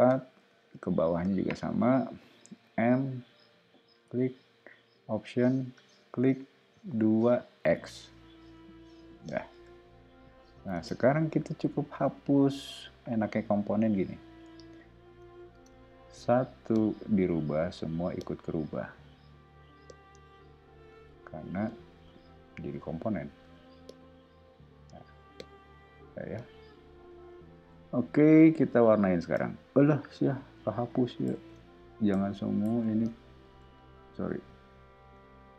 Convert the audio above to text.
ke bawahnya juga sama, M, klik option, klik 2X. Nah sekarang kita cukup hapus enaknya komponen gini, 1 dirubah, semua ikut kerubah karena jadi komponen. Ya. Oke, kita warnain sekarang. Alah, sih kehapus ya. Jangan semua ini. Sorry.